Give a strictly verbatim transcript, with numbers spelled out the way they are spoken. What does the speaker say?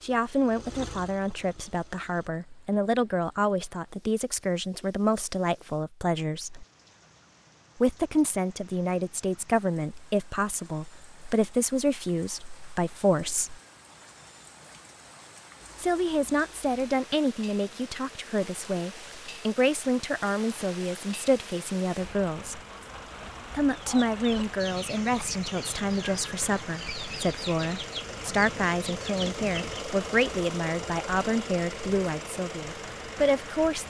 She often went with her father on trips about the harbor, and the little girl always thought that these excursions were the most delightful of pleasures. With the consent of the United States government, if possible, but if this was refused, by force. Sylvie has not said or done anything to make you talk to her this way, and Grace linked her arm in Sylvia's and stood facing the other girls. Come up to my room, girls, and rest until it's time to dress for supper, said Flora. Stark eyes and curling hair were greatly admired by auburn-haired, blue-eyed Sylvia. But of course